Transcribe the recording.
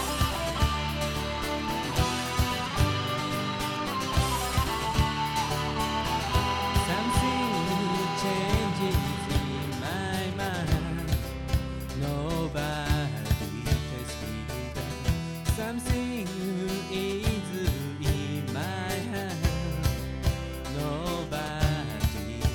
(no speech)